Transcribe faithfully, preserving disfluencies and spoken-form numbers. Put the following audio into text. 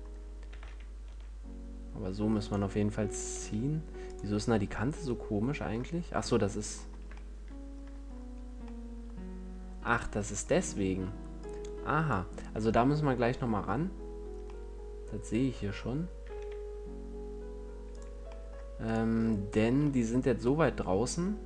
Aber so muss man auf jeden Fall ziehen. Wieso ist denn da die Kante so komisch eigentlich? Ach so, das ist... Ach, das ist deswegen. Aha, also da müssen wir gleich nochmal ran. Das sehe ich hier schon. Ähm, denn die sind jetzt so weit draußen.